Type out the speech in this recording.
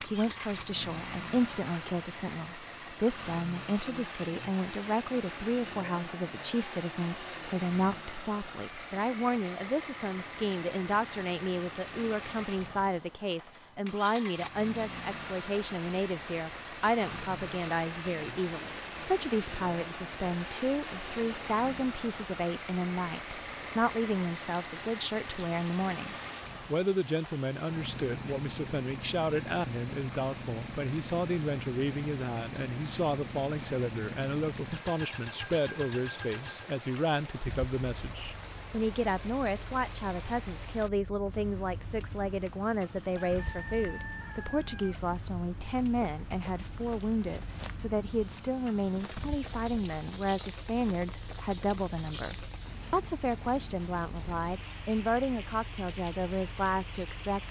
He went first ashore and instantly killed the sentinel. This done, they entered the city and went directly to 3 or 4 houses of the chief citizens, where they knocked softly. But I warn you, this is some scheme to indoctrinate me with the Uller Company side of the case and blind me to unjust exploitation of the natives here. I don't propagandize very easily. Such of these pirates will spend 2,000 or 3,000 pieces of bait in a night, not leaving themselves a good shirt to wear in the morning. Whether the gentleman understood what Mr. Fenwick shouted at him is doubtful, but he saw the inventor waving his hand, and he saw the falling cylinder, and a look of astonishment spread over his face as he ran to pick up the message. When you get up north, watch how the peasants kill these little things like 6-legged iguanas that they raise for food. The Portuguese lost only 10 men and had 4 wounded, so that he had still remaining 20 fighting men, whereas the Spaniards had double the number. "That's a fair question," Blount replied, inverting a cocktail jug over his glass to extract